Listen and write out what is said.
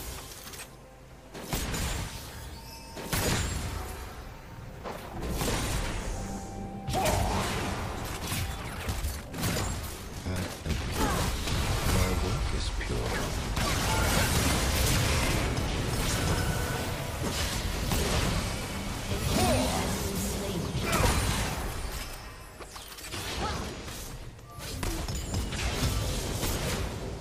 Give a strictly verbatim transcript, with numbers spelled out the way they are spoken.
(no speech)